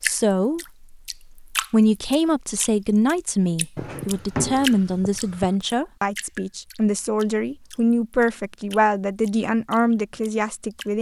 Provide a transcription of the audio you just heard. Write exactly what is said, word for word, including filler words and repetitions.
So, when you came up to say goodnight to me, you were determined on this adventure? Light speech, and the soldiery, who knew perfectly well that the unarmed ecclesiastic within